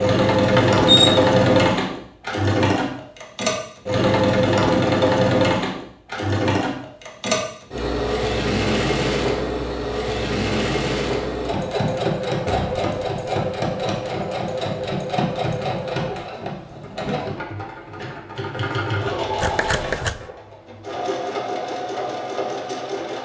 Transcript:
(no speech)